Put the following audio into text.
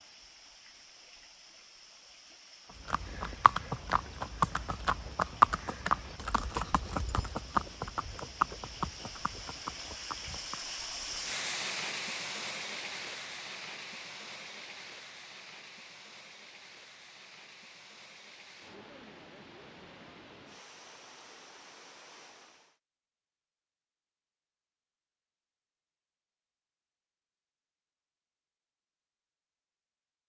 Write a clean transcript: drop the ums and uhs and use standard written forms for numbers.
(no speech)